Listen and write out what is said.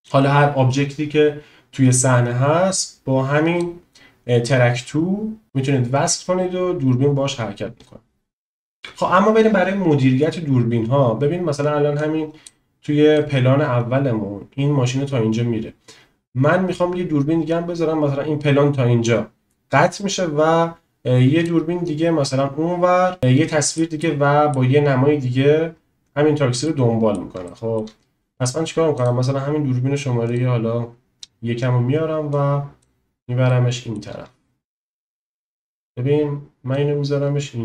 حالا هر آبجکتی که توی صحنه هست با همین ترک تو میتونید وصل کنید و دوربین باش حرکت میکنه. خب اما بریم برای مدیریت دوربین ها. ببین مثلا الان همین توی پلان اولمون این ماشین تا اینجا میره، من میخوام یه دوربین دیگه هم بذارم، مثلا این پلان تا اینجا قطع میشه و یه دوربین دیگه مثلا اونور یه تصویر دیگه و با یه نمای دیگه همین تاکسی رو دنبال میکنه. خب پس من چیکار میکنم؟ مثلا همین دوربین شماره حالا یکم رو میارم و میبرمش این طرف. ببین من اینو میذارمش